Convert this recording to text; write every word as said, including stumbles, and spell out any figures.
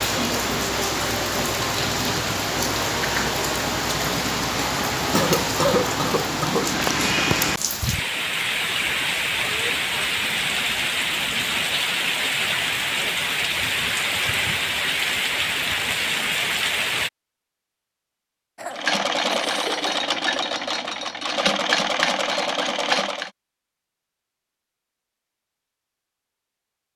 (no speech)